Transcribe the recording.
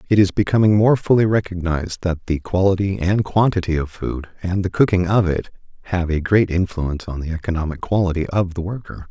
It is becoming more fully recognized that the quality and quantity of food and the cooking of it have a great influence on the economic quality of the worker.